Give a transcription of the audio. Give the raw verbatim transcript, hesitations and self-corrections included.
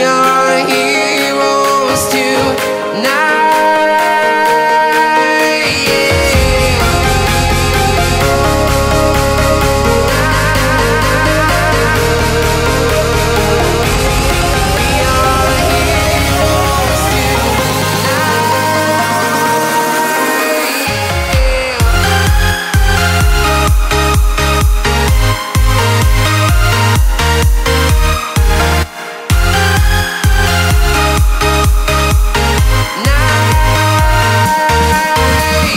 are heroes tonight.